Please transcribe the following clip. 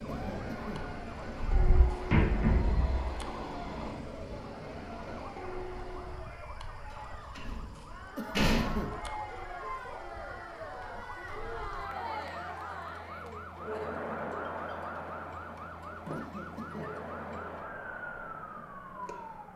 (no speech)